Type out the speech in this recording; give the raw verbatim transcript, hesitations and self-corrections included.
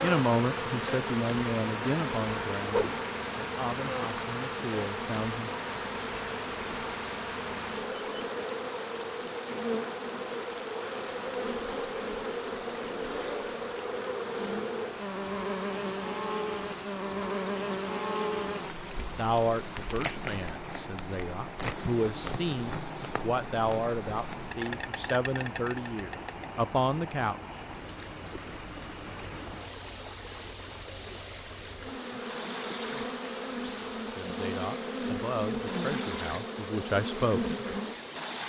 In a moment, he set the young man again upon the ground, and Abenhausen and the fool found him. Thou art the first man, said Zadok, who has seen what thou art about to see for seven and thirty years, upon the couch. Said Zadok, above the treasure house of which I spoke.